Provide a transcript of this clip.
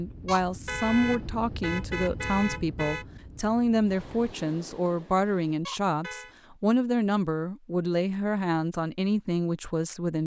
while some were talking to the townspeople, telling them their fortunes, or bartering in shops, one of their number would lay her hands on anything which was within